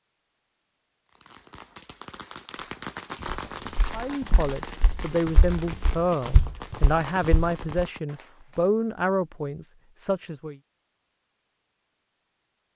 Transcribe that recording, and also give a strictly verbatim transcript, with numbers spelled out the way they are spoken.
Highly polished, but they resemble pearl, and I have in my possession bone arrow points such as were